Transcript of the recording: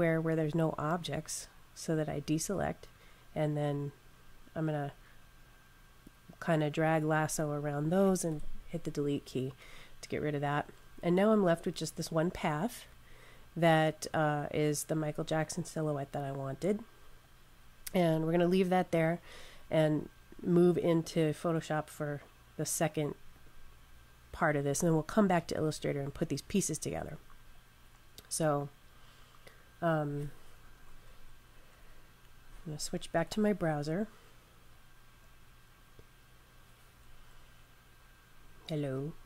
where there's no objects so that I deselect, and then I'm going to kind of drag lasso around those and hit the delete key to get rid of that. And now I'm left with just this one path that is the Michael Jackson silhouette that I wanted. And we're going to leave that there and move into Photoshop for the second part of this, and then we'll come back to Illustrator and put these pieces together. So I'm going to switch back to my browser. Hello.